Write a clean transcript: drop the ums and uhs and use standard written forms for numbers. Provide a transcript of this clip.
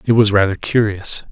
It was rather curious.